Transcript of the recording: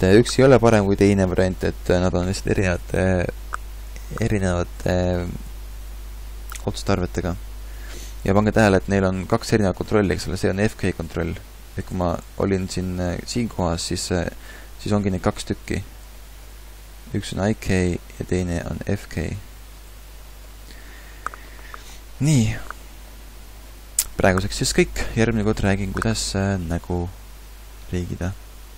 üks ei ole parem kui teine variant, et nad on lihtsalt erinevate otstarvetega. Ja pange tähele, et neil on 2 erinevat kontrolli, eks ole, see on FK kontroll. Et kui ma olin siin kohas, siis ongi neid 2 tükki. Üks on IK ja teine on FK. Nii. Praeguseks siis kõik. Järgmine kord räägin, kuidas nägu riigida.